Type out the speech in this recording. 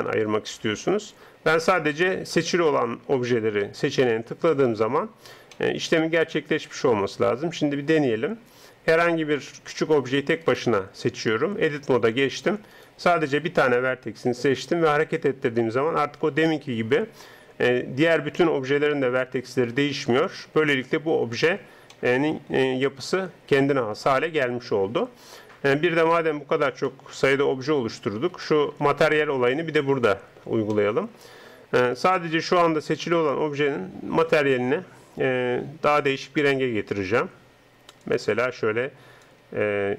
ayırmak istiyorsunuz. Ben sadece seçili olan objeleri seçeneğini tıkladığım zaman işlemin gerçekleşmiş olması lazım. Şimdi bir deneyelim. Herhangi bir küçük objeyi tek başına seçiyorum. Edit moda geçtim. Sadece bir tane vertex'ini seçtim ve hareket ettirdiğim zaman artık o deminki gibi diğer bütün objelerin de vertex'leri değişmiyor. Böylelikle bu objenin yapısı kendine has hale gelmiş oldu. Bir de madem bu kadar çok sayıda obje oluşturduk, şu materyal olayını bir de burada uygulayalım. Sadece şu anda seçili olan objenin materyalini daha değişik bir renge getireceğim. Mesela şöyle